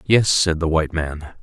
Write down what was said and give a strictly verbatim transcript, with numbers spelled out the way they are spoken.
"Yes," said the white man.